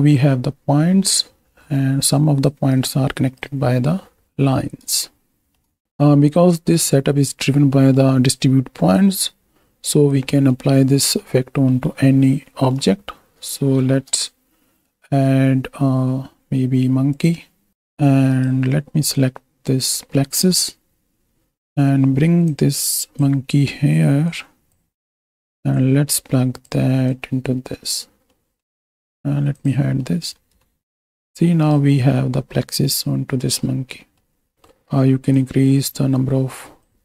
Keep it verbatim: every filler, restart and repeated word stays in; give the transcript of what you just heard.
we have the points, and some of the points are connected by the lines. Uh, because this setup is driven by the distribute points, so we can apply this effect onto any object. So let's add uh, maybe monkey, and let me select this plexus and bring this monkey here, and let's plug that into this, and let me hide this. See, now we have the plexus onto this monkey. Uh, you can increase the number of